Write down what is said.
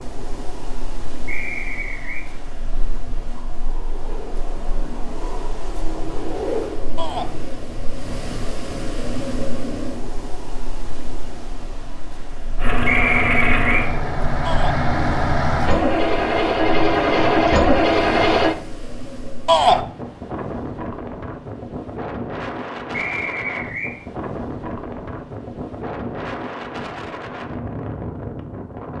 (no speech)